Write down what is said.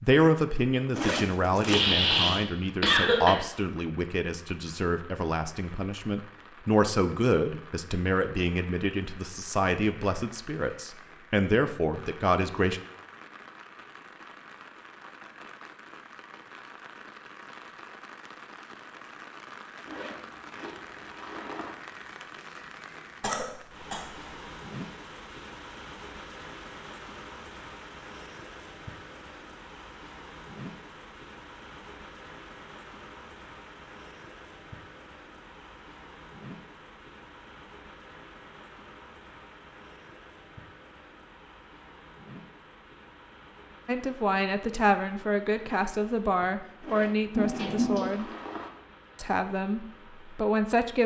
They are of opinion that the generality of mankind are neither so obstinately wicked as to deserve everlasting punishment, nor so good as to merit being admitted into the society of blessed spirits, and therefore that God is gracious of wine at the tavern for a good cast of the bar, or a neat thrust of the sword, have them, but when such give